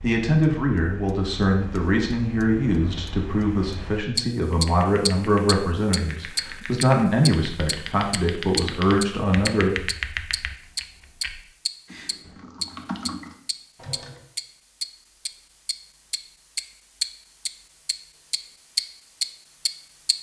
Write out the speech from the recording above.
The attentive reader will discern that the reasoning here used to prove the sufficiency of a moderate number of representatives does not in any respect contradict what was urged on another.